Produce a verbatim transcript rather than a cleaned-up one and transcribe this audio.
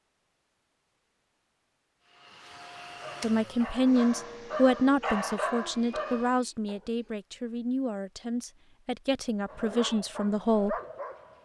But my companions, who had not been so fortunate, aroused me at daybreak to renew our attempts at getting up provisions from the hall.